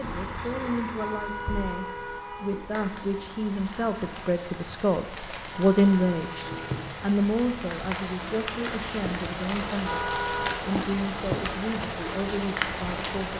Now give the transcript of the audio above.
Edward, falling into a like snare with that which he himself had spread for the Scots, was enraged, and the more so as he was justly ashamed of his own conduct in being so egregiously overreached by the force